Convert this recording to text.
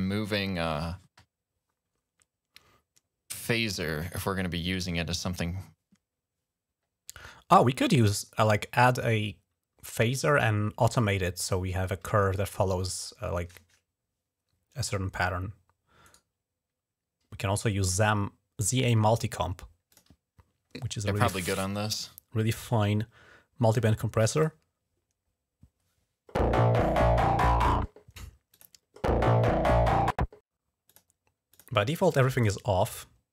moving phaser if we're going to be using it as something. Oh, we could use like add a phaser and automate it so we have a curve that follows like a certain pattern. We can also use ZA multicomp, which is probably good on this. Really fine multiband compressor. By default, everything is off,